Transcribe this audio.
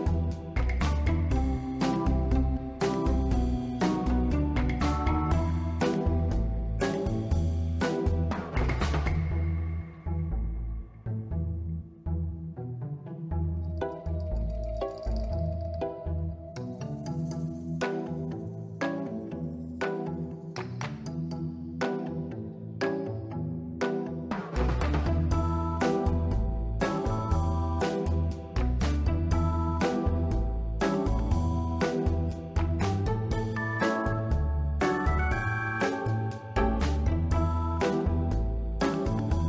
(no speech)